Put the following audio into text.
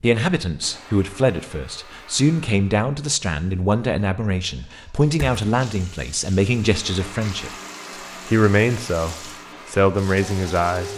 The inhabitants, who had fled at first, soon came down to the strand in wonder and admiration, pointing out a landing place and making gestures of friendship. He remained so, seldom raising his eyes,